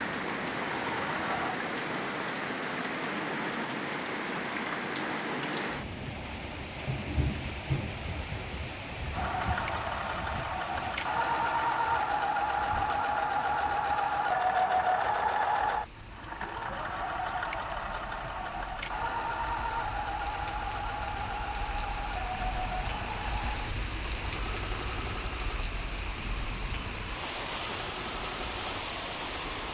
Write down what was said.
(no speech)